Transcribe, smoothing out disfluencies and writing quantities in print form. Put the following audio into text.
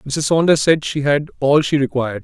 Mrs. Saunders said she had all she required.